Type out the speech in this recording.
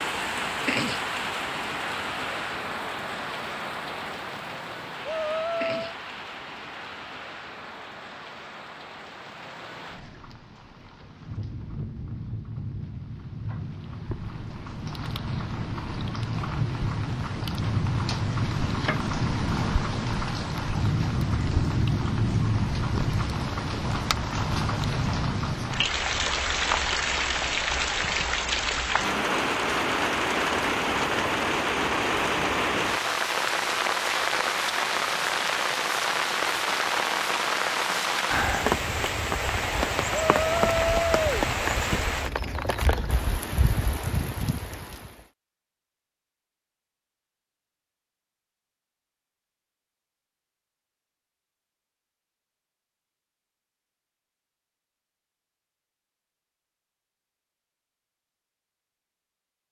(no speech)